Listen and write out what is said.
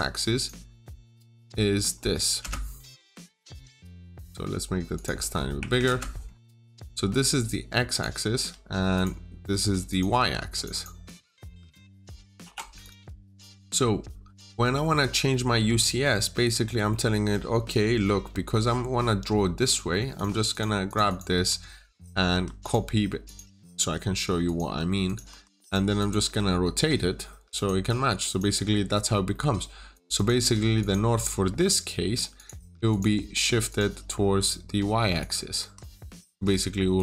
axis is this. So let's make the text tiny bit bigger. So this is the x-axis and this is the y-axis. So when I want to change my UCS, basically I'm telling it, okay, look, because I want to draw it this way, I'm just gonna grab this and copy it so I can show you what I mean. And then I'm just gonna rotate it so it can match. So basically that's how it becomes. So basically the north for this case, it will be shifted towards the y-axis. Basically it will